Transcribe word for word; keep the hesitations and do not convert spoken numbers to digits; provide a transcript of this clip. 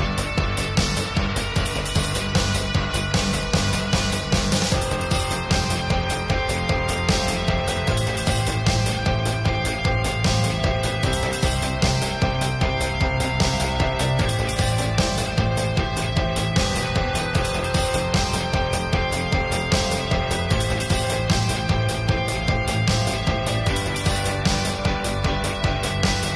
(no speech)